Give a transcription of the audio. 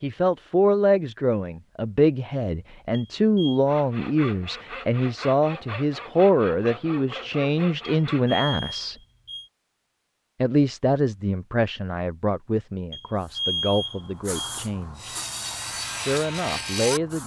He felt 4 legs growing, a big head, and 2 long ears, and he saw to his horror that he was changed into an ass. At least that is the impression I have brought with me across the gulf of the Great Change. Sure enough lay the